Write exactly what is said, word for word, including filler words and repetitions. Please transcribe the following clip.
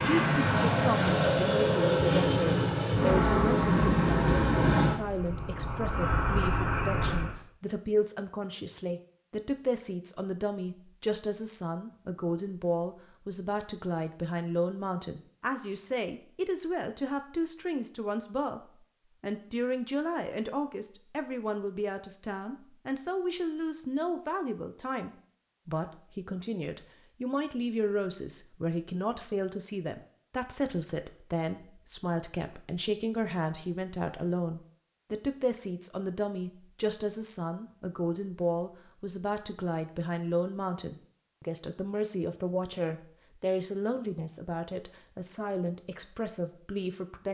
He keeps the stockist conversing with the Duchess. There is a look in his countenance, a silent, expressive plea for protection, that appeals unconsciously. They took their seats on the dummy just as the sun, a golden ball, was about to glide behind Lone Mountain. "As you say, it is well to have two strings to one's bow. And during July and August every one will be out of town, and so we shall lose no valuable time." "But," he continued, "you might leave your roses where he cannot fail to see them." "That settles it, then," smiled Kemp, and shaking her hand he went out alone. They took their seats on the dummy just as the sun, a golden ball, was about to glide behind Lone Mountain. Guest at the mercy of the watcher, there is a loneliness about it, a silent, expressive plea for protection.